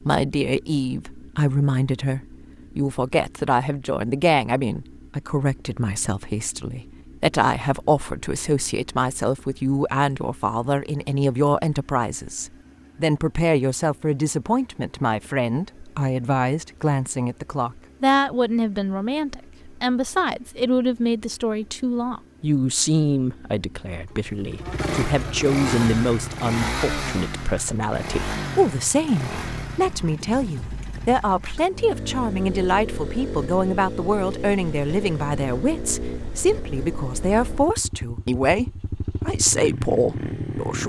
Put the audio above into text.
"My dear Eve," I reminded her, "you forget that I have joined the gang. I corrected myself hastily. That I have offered to associate myself with you and your father in any of your enterprises." "Then prepare yourself for a disappointment, my friend," I advised, glancing at the clock. That wouldn't have been romantic. And besides, it would have made the story too long. "You seem," I declared bitterly, "to have chosen the most unfortunate personality." "All the same, let me tell you, there are plenty of charming and delightful people going about the world earning their living by their wits, simply because they are forced to." "Anyway, I say, Paul, you're